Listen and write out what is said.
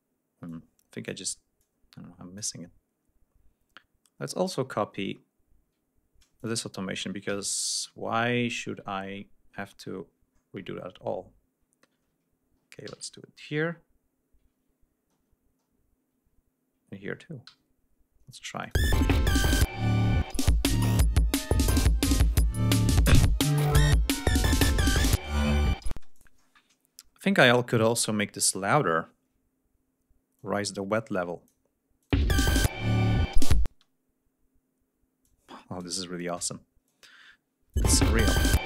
I think I don't know, I'm missing it. Let's also copy this automation, because why should I have to redo that at all? Okay, let's do it here. And here too. Let's try. I think I could also make this louder. Rise the wet level. Oh, this is really awesome. It's surreal.